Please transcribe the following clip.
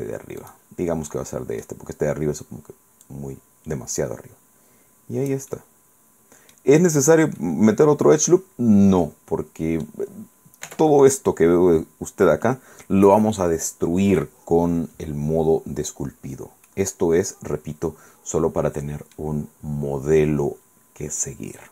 de arriba. Digamos que va a ser de este, porque este de arriba es como que demasiado arriba. Y ahí está. ¿Es necesario meter otro edge loop? No, porque todo esto que ve usted acá lo vamos a destruir con el modo de esculpido. Esto es, repito, solo para tener un modelo que seguir.